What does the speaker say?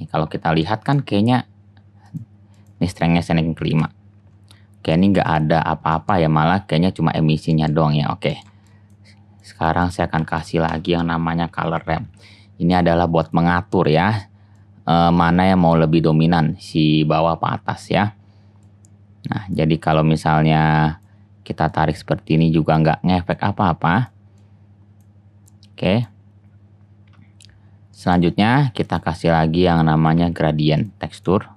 Kalau kita lihat kan kayaknya ini strengthnya Shenzhen kelima. Oke, ini nggak ada apa-apa ya, malah kayaknya cuma emisinya doang ya. Oke, sekarang saya akan kasih lagi yang namanya color ramp. Ini adalah buat mengatur ya, mana yang mau lebih dominan, si bawah apa atas ya. Nah, jadi kalau misalnya kita tarik seperti ini juga nggak ngefek apa-apa. Oke, selanjutnya kita kasih lagi yang namanya gradient tekstur.